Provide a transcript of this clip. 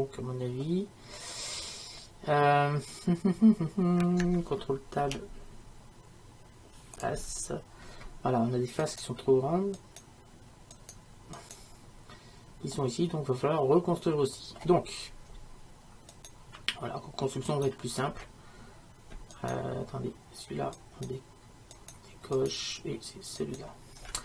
à mon avis. Contrôle Tab. Face. Voilà, on a des faces qui sont trop grandes. Ils sont ici, donc il va falloir reconstruire aussi. Donc, voilà, la construction va être plus simple. Attendez, celui-là, on décoche, et c'est celui-là.